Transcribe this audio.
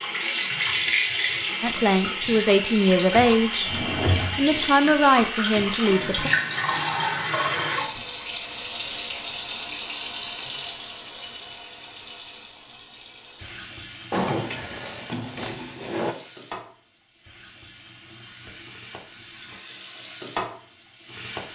At length he was 18 years of age, and the time arrived for him to leave the place.